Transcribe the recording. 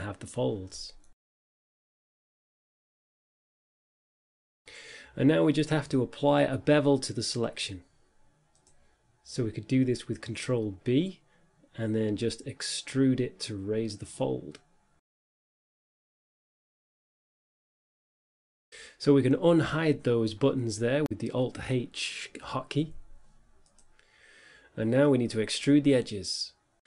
have the folds. And now we just have to apply a bevel to the selection. So we could do this with Control B and then just extrude it to raise the fold. So we can unhide those buttons there with the Alt-H hotkey. And now we need to extrude the edges.